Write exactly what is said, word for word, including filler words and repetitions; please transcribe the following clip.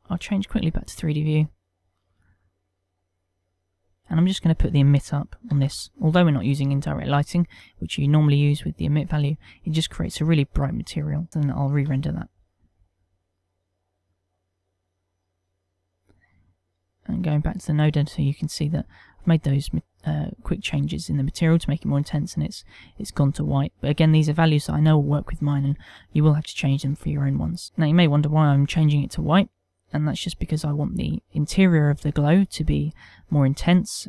I'll change quickly back to three D view. And I'm just going to put the emit up on this. Although we're not using indirect lighting, which you normally use with the emit value, it just creates a really bright material. Then I'll re-render that. And going back to the node editor, you can see that I've made those uh, quick changes in the material to make it more intense, and it's it's gone to white. But again, these are values that I know will work with mine, and you will have to change them for your own ones. Now you may wonder why I'm changing it to white, and that's just because I want the interior of the glow to be more intense,